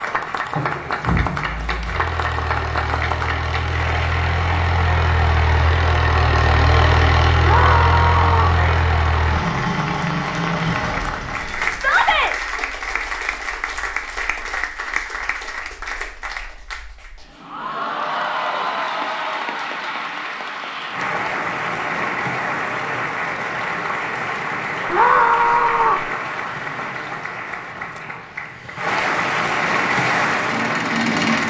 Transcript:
(no speech)